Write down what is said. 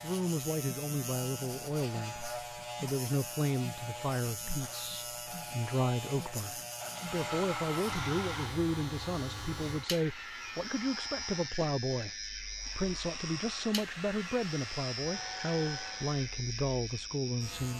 The room was lighted only by a little oil lamp, but there was no flame to the fire of peats and dried oak bark. Therefore, if I were to do what was rude and dishonest, people would say, "What could you expect of a ploughboy? A prince ought to be just so much better bred than a ploughboy." How blank and dull the schoolroom seemed.